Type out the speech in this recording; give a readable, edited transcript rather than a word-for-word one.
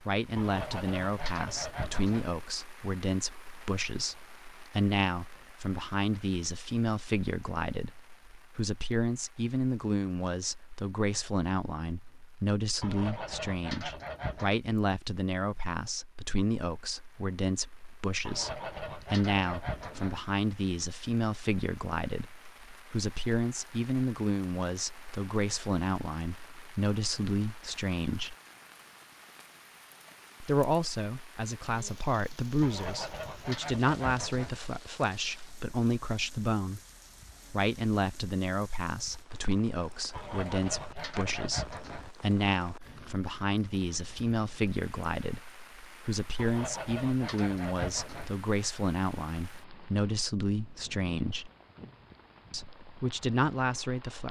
Right and left of the narrow pass between the oaks were dense bushes, and now, from behind these a female figure glided, whose appearance, even in the gloom, was, though graceful in outline, noticeably strange. Right and left of the narrow pass between the oaks were dense bushes, and now, from behind these a female figure glided, whose appearance, even in the gloom, was, though graceful in outline, noticeably strange. There were also, as a class apart, the bruisers, which did not lacerate the flesh, but only crushed the bone. Right and left of the narrow pass between the oaks were dense bushes, and now, from behind these a female figure glided, whose appearance, even in the gloom, was, though graceful in outline, noticeably strange, which did not lacerate the